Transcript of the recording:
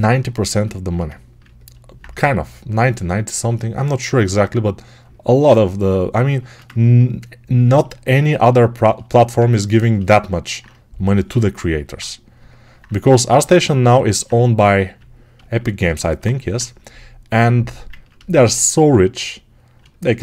90% of the money. Kind of 90 something, I'm not sure exactly, but a lot of the, I mean, not any other platform is giving that much money to the creators, because ArtStation now is owned by Epic Games, I think, yes, and they're so rich